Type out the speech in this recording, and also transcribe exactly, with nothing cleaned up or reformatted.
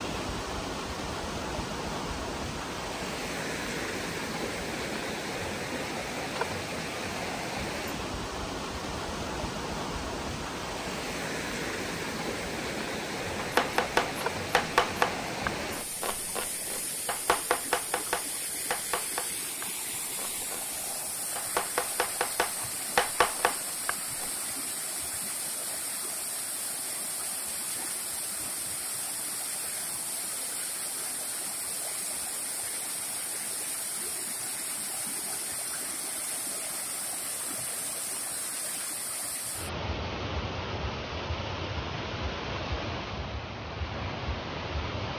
(no speech)